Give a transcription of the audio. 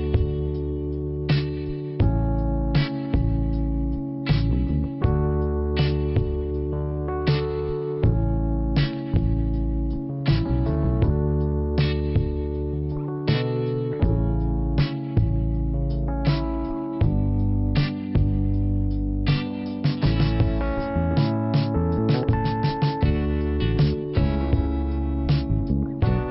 (no speech)